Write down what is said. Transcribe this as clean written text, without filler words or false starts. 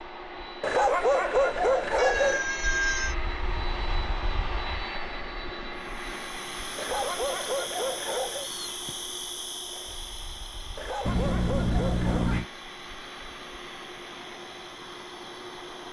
(no speech)